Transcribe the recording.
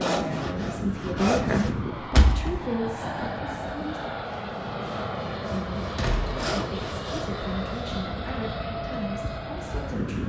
Seems to be a bit. But the truth is, this content, this explicit connotation that I've read many times, also isn't true.